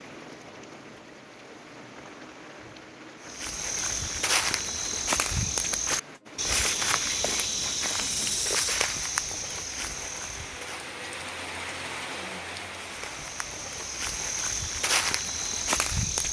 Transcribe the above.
(no speech)